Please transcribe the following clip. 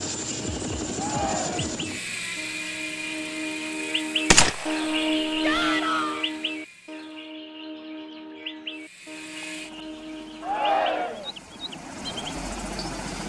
(no speech)